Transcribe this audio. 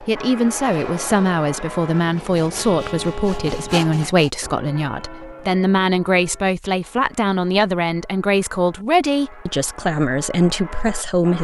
Yet even so, it was some hours before the man Foyle sought was reported as being on his way to Scotland Yard. Then the man and Grace both lay flat down on the other end, and Grace called, "Ready!" Just clamours, and to press home his